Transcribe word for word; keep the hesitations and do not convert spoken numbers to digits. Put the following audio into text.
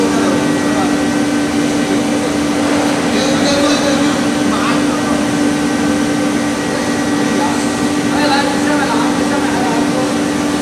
(no speech)